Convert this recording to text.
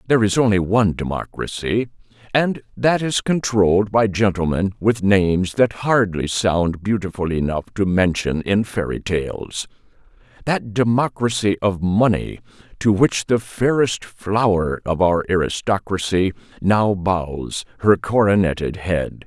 There is only one democracy, and that is controlled by gentlemen with names that hardly sound beautiful enough to mention in fairy tales. That democracy of money, to which the fairest flower of our aristocracy now bows her coroneted head.